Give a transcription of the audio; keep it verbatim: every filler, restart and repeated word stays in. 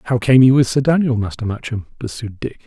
"How came you with Sir Daniel, Master Matcham?" pursued Dick.